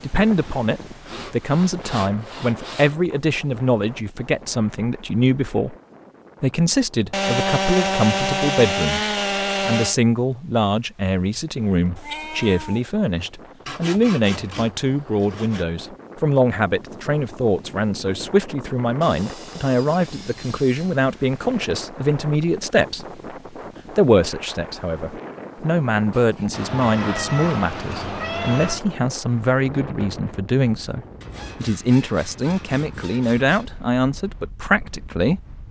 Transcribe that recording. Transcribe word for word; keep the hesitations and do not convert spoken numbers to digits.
Depend upon it, there comes a time when for every addition of knowledge you forget something that you knew before. They consisted of a couple of comfortable bedrooms and a single, large, airy sitting room, cheerfully furnished and illuminated by two broad windows. From long habit, the train of thoughts ran so swiftly through my mind that I arrived at the conclusion without being conscious of intermediate steps. There were such steps, however. No man burdens his mind with small matters unless he has some very good reason for doing so. It is interesting, chemically, no doubt, I answered, but practically,